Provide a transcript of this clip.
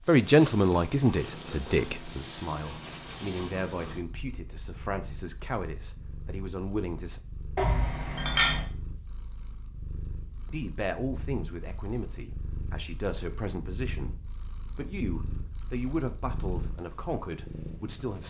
"Very gentlemanlike, isn't it?" said Dick, with a smile, meaning thereby to impute it to Sir Francis's cowardice that he was unwilling to bear all things with equanimity, as she does her present position. "But you, though you would have battled and have conquered, would still have